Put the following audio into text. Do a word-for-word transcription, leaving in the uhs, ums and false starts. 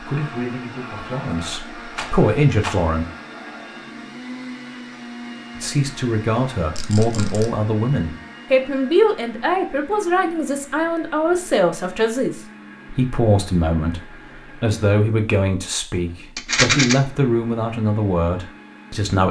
Could it really be Florence? Poor injured Florence ceased to regard her more than all other women. Captain Bill and I purpose riding this island ourselves after this. He paused a moment, as though he were going to speak, but he left the room without another word. It is now